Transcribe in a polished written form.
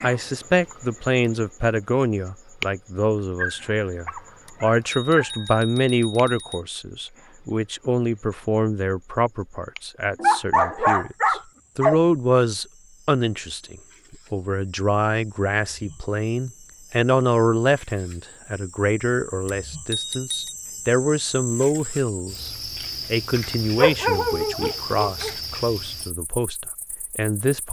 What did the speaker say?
I suspect the plains of Patagonia, like those of Australia, are traversed by many watercourses, which only perform their proper parts at certain periods. The road was uninteresting, over a dry, grassy plain, and on our left hand, at a greater or less distance, there were some low hills, a continuation of which we crossed close to the posta, and this